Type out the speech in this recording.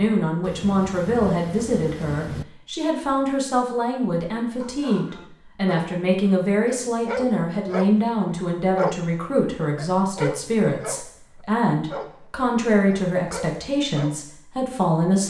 on which Montraville had visited her, she had found herself languid and fatigued, and after making a very slight dinner had lain down to endeavor to recruit her exhausted spirits, and, contrary to her expectations, had fallen asleep.